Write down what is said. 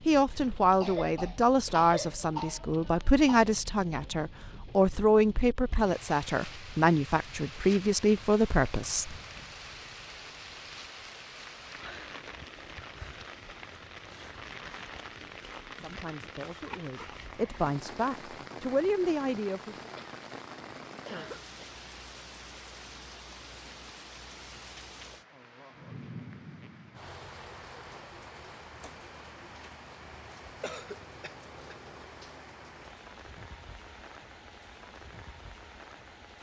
He often whiled away the dullest hours of Sunday school by putting out his tongue at her, or throwing paper pellets at her, manufactured previously for the purpose. Sometimes thought it would. It bounced back. To William the idea of